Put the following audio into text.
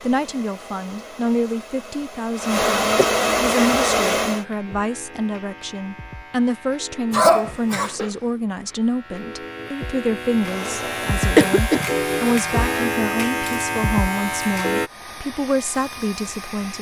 The Nightingale Fund, now nearly 50,000 people, was administered under her advice and direction, and the first training school for nurses organized and opened, through their fingers, as it were, and was back in her own peaceful home once more. People were sadly disappointed.